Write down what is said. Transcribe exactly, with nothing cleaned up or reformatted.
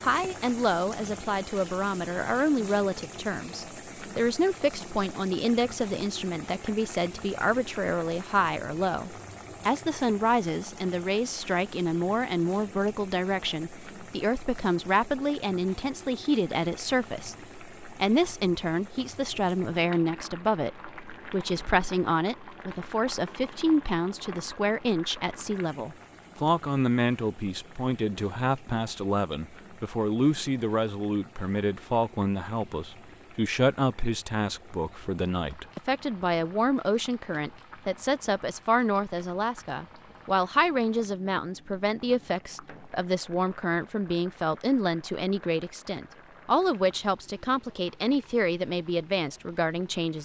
High and low, as applied to a barometer, are only relative terms. There is no fixed point on the index of the instrument that can be said to be arbitrarily high or low. As the sun rises and the rays strike in a more and more vertical direction, the earth becomes rapidly and intensely heated at its surface, and this in turn heats the stratum of air next above it, which is pressing on it with a force of fifteen pounds to the square inch at sea level. Clock on the mantelpiece pointed to half past eleven before Lucy the Resolute permitted Falkland the Helpless to shut up his task book for the night. Affected by a warm ocean current that sets up as far north as Alaska, while high ranges of mountains prevent the effects of this warm current from being felt inland to any great extent, all of which helps to complicate any theory that may be advanced regarding changes